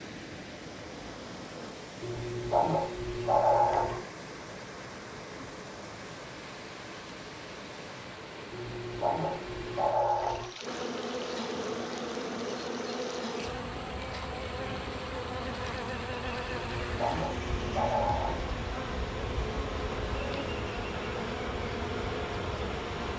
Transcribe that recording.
(no speech)